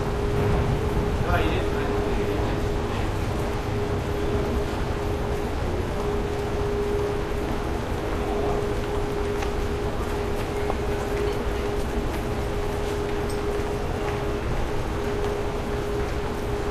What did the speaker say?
(no speech)